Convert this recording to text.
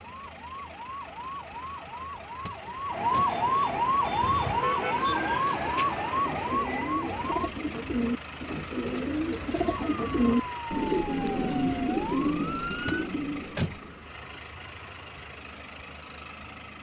(no speech)